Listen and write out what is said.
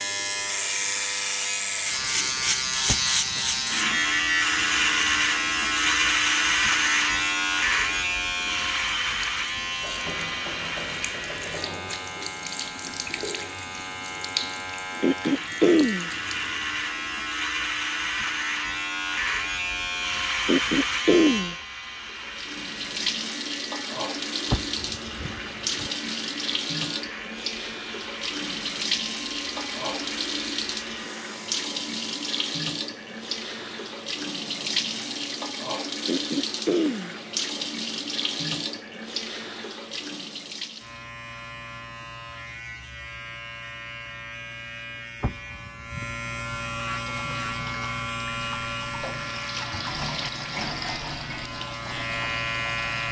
(no speech)